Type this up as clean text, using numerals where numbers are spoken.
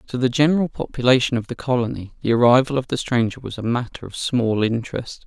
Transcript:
To the general population of the colony, the arrival of the stranger was a matter of small interest.